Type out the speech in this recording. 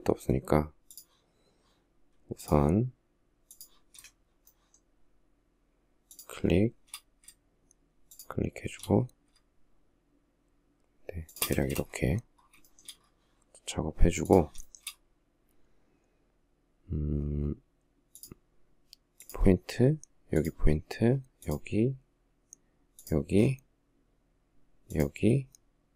없으니까 우선 클릭해주고, 네, 대략 이렇게 작업해주고, 포인트, 여기 포인트, 여기,